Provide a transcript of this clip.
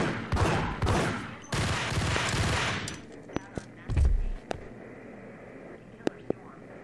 (no speech)